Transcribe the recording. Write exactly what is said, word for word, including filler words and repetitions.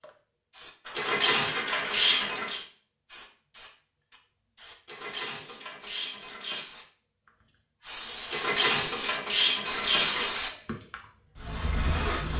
(no speech)